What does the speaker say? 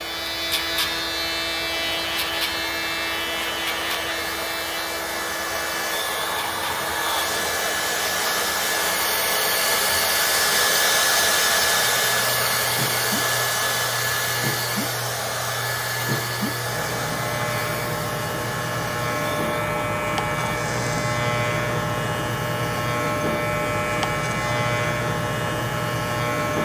(no speech)